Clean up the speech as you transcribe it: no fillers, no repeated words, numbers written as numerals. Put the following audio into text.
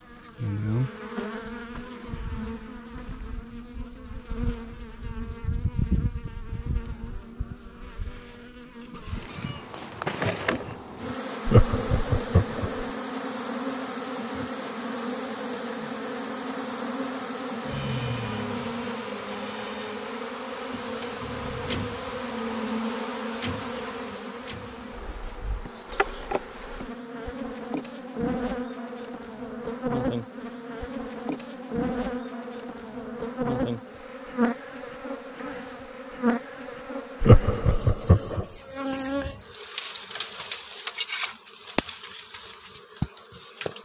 There you go. Nothing.